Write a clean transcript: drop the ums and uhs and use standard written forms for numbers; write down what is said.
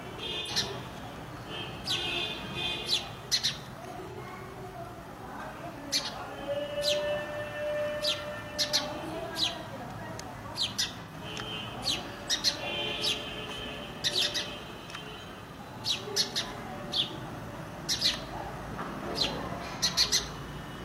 (no speech)